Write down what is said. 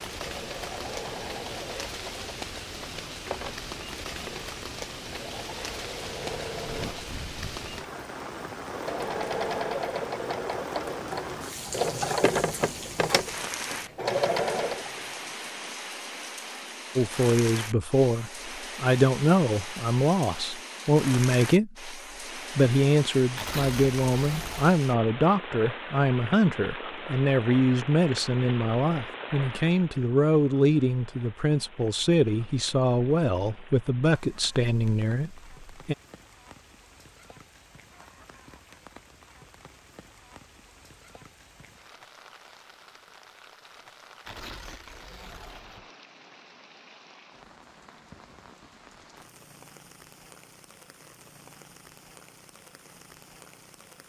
Foliage before. I don't know. I'm lost. Won't you make it? But he answered, my good woman, I am not a doctor. I am a hunter, and never used medicine in my life. When he came to the road leading to the principal city, he saw a well with a bucket standing near it.